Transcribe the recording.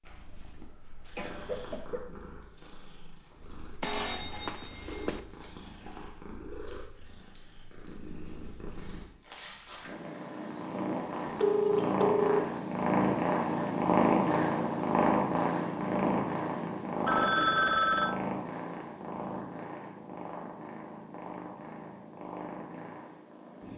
(no speech)